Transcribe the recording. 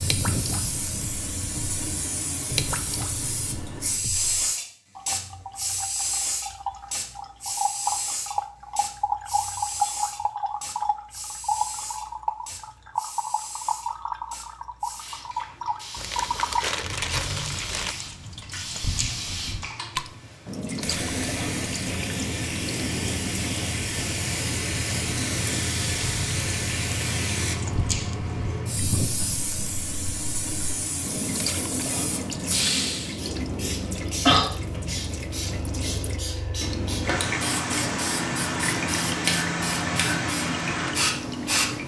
(no speech)